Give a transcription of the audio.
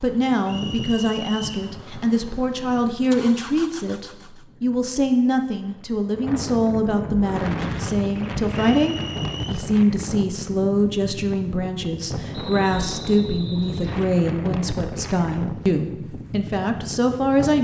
But now, because I ask it, and this poor child here entreats it, you will say nothing to a living soul about the matter, saying, till Friday?" He seemed to see slow gesturing branches, grass stooping beneath a gray and windswept sky. "In fact, so far as I